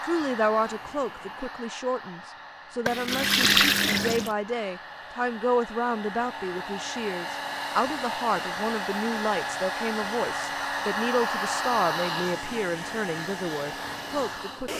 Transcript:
Truly thou art a cloak that quickly shortens, so that unless we keep thee day by day, time goeth round about thee with his shears. Out of the heart of one of the new lights there came a voice, that needle to the star made me appear in turning thitherward. Cloak that quickly